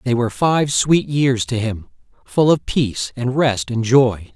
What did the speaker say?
They were 5 sweet years to him, full of peace and rest and joy.